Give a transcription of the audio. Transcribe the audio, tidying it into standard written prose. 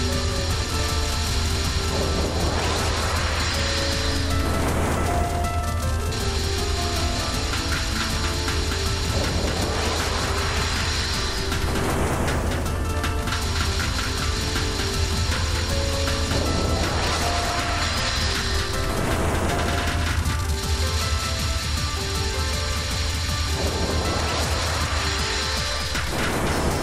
(no speech)